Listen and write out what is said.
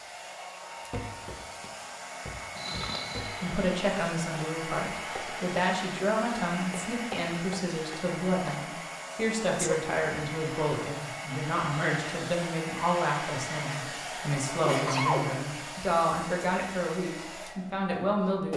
and put a check on this unruly part. With that, she drew out my tongue and snipped the end through scissors till the blood ran. Here Stuffy retired into his boat and did not emerge till Billy made them all laugh by saying, in his slow and wondering, "Doll, I forgot it for a week, and found it well mildewed